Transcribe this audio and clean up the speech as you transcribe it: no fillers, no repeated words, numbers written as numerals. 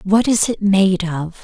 What is it made of?